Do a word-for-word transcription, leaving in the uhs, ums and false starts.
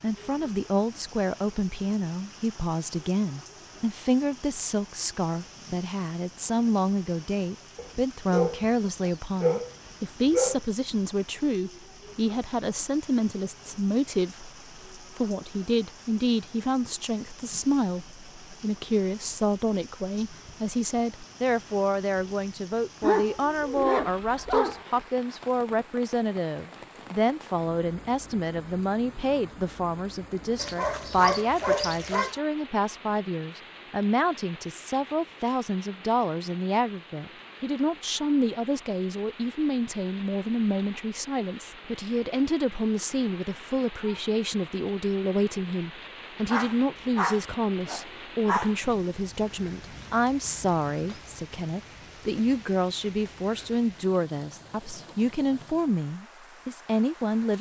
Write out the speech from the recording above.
In front of the old square open piano he paused again, and fingered the silk scarf that had, at some long ago date, been thrown carelessly upon it. If these suppositions were true, he had had a sentimentalist's motive for what he did. Indeed, he found strength to smile, in a curious, sardonic way, as he said, "Therefore, they are going to vote for the Honourable Erastus Hopkins for representative." Then followed an estimate of the money paid the farmers of the district by the advertisers during the past five years, amounting to several thousands of dollars in the aggregate. He did not shun the other's gaze or even maintain more than a momentary silence, but he had entered upon the scene with a full appreciation of the ordeal awaiting him, and he did not lose his calmness or the control of his judgment. "I'm sorry," said Kenneth, "that you girls should be forced to endure this. Perhaps you can inform me, is any one living